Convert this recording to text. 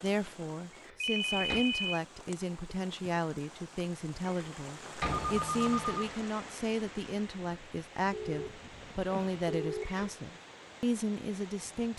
Therefore, since our intellect is in potentiality to things intelligible, it seems that we cannot say that the intellect is active, but only that it is passive. Reason is a distinct